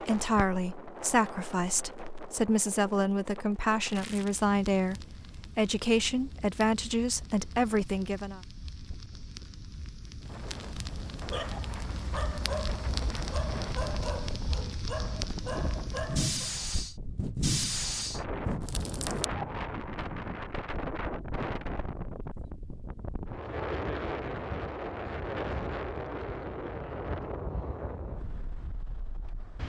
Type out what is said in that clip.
Entirely sacrificed, said Mrs. Evelyn with a compassionately resigned air. Education, advantages, and everything given up.